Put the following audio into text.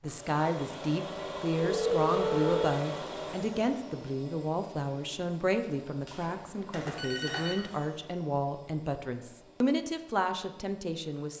The sky was deep, clear, strong blue above, and against the blue the wallflowers shone bravely from the cracks and crevices of ruined arch and wall and buttress. The illuminative flash of temptation was